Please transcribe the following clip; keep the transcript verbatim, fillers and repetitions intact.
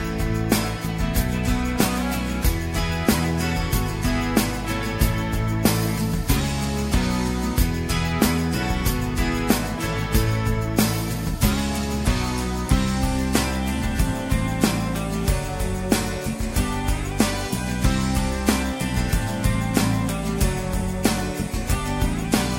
(no speech)